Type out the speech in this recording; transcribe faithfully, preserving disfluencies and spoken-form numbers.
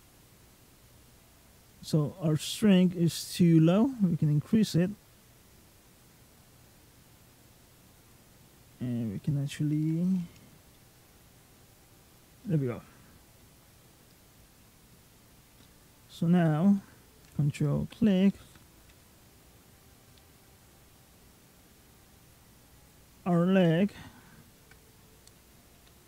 So our strength is too low. We can increase it. And we can actually, there we go. So now, control click. Our leg